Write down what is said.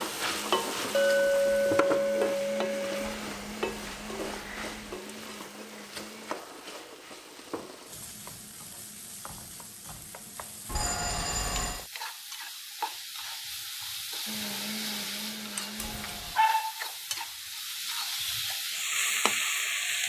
(no speech)